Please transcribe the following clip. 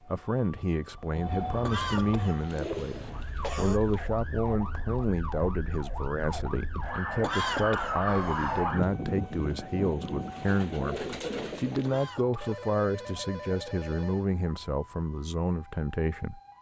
A friend, he explained, had promised to meet him in that place. Although the shopwoman plainly doubted his veracity, and kept a sharp eye that he did not take to his heels with Cairngorm, she did not go so far as to suggest his removing himself from the zone of temptation.